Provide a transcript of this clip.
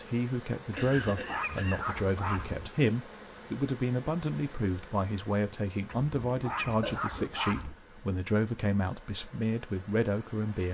he who kept the drover, and not the drover who kept him, it would have been abundantly proved by his way of taking undivided charge of the 6 sheep when the drover came out besmeared with red ochre and beer.